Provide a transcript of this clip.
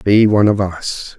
Be one of us.